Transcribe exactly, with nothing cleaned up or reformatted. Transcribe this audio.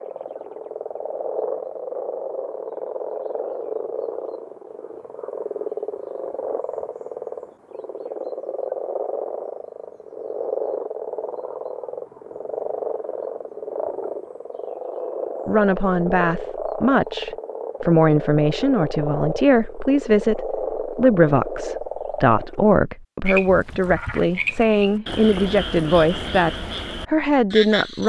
Run upon Bath much. For more information or to volunteer, please visit LibriVox dot org. Her work directly, saying in a dejected voice that her head did not